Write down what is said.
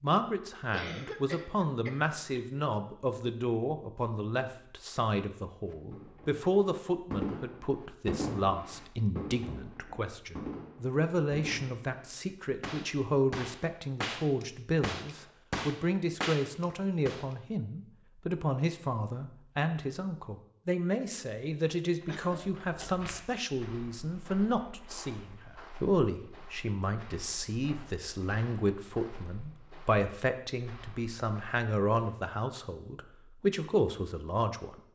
Margaret's hand was upon the massive knob of the door upon the left side of the hall before the footman had put this last indignant question. "The revelation of that secret which you hold respecting the forged bills would bring disgrace not only upon him, but upon his father and his uncle. They may say that it is because you have some special reason for not seeing her." Surely she might deceive this languid footman by affecting to be some hanger-on of the household, which of course was a large one.